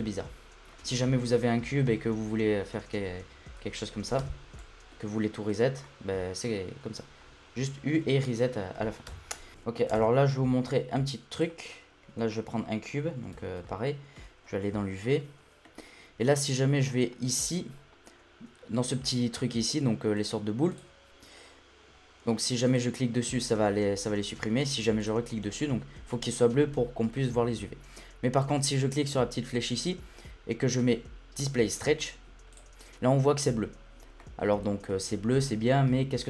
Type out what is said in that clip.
bizarre. Si jamais vous avez un cube et que vous voulez faire quelque chose comme ça, que vous voulez tout reset, ben c'est comme ça. Juste U et reset à la fin. Ok, alors là je vais vous montrer un petit truc. Là je vais prendre un cube, donc pareil, je vais aller dans l'UV. Et là si jamais je vais ici, dans ce petit truc ici, donc les sortes de boules. Donc si jamais je clique dessus, ça va les supprimer. Si jamais je reclique dessus, donc il faut qu'il soit bleu pour qu'on puisse voir les UV. Mais par contre si je clique sur la petite flèche ici et que je mets Display Stretch, là on voit que c'est bleu. Alors donc c'est bleu, c'est bien, mais qu'est-ce que